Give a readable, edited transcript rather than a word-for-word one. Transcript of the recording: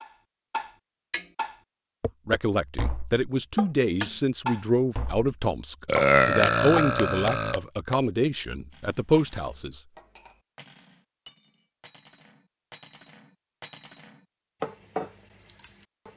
Recollecting that it was 2 days since we drove out of Tomsk, that owing to the lack of accommodation at the post houses,